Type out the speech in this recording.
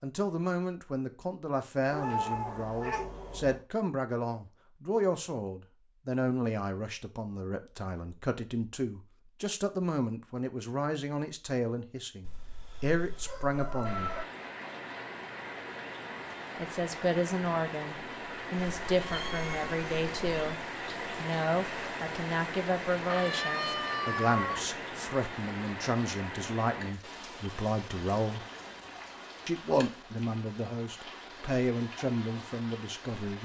until the moment when the Comte de la Fere, resumed Raoul, said, "Come, Bragelonne, draw your sword." Then only I rushed upon the reptile and cut it in two, just at the moment when it was rising on its tail and hissing. Ere it sprang upon me. It's as good as an organ, and is different from every day too. No, I cannot give up Revelations. A glance, threatening and transient as lightning, replied to Raoul. "Which it want?" demanded the host, pale and trembling from the discovery